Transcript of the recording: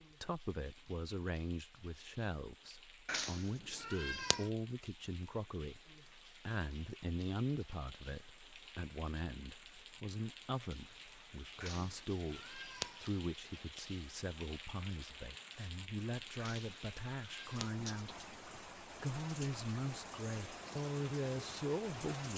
Top of it was arranged with shelves, on which stood all the kitchen crockery, and in the under part of it, at one end, was an oven with glass doors, through which he could see several pies baked. Then he let drive at Batach, crying out, "God is most great, for it is so holy."